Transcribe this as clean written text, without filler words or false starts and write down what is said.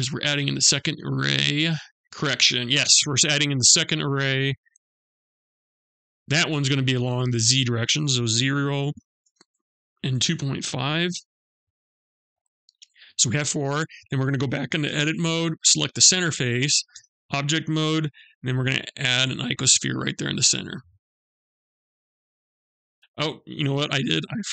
we're adding in the second array. Correction. Yes, we're adding in the second array. That one's going to be along the z direction, so 0 and 2.5. So we have 4. Then we're going to go back into edit mode, select the center face, object mode, and then we're going to add an icosphere right there in the center. Oh, you know what I did? I